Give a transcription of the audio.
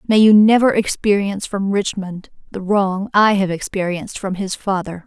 May you never experience from Richmond the wrong I have experienced from his father.